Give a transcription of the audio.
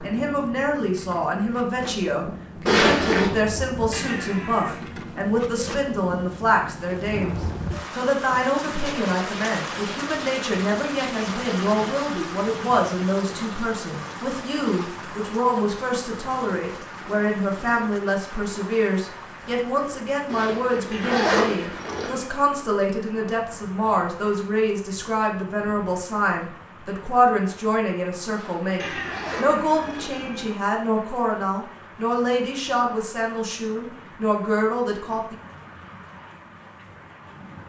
and him of Nerli saw, and him of Vecchio, contented with their simple suits of buff, and with the spindle and the flax their dames. So that thine own opinion I commend, that human nature never yet has been, nor will be, what it was in those two persons. With you, which Rome was first to tolerate, wherein her family less perseveres, yet once again my words begin at me. Thus constellated in the depths of Mars, those rays describe the venerable sign, that quadrants joining in a circle make. No golden chain she had, nor coronal, nor lady shod with sandal shoon, nor girdle that caught the